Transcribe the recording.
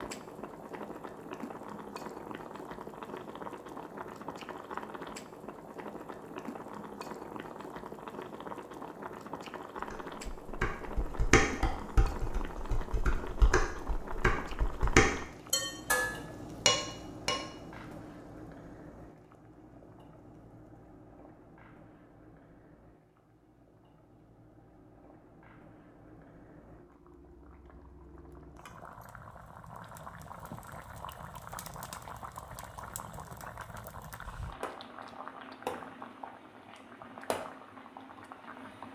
(no speech)